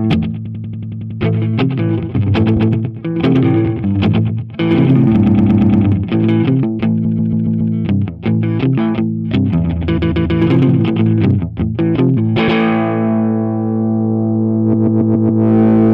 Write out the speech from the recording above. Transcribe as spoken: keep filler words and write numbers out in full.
(no speech)